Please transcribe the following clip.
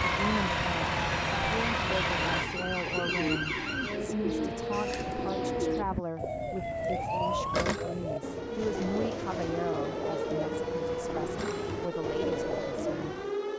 Soil or rain, it seems to taunt the parched traveler with its lush gold leaves. He was muy caballero, as the Mexicans express it, where the ladies were concerned.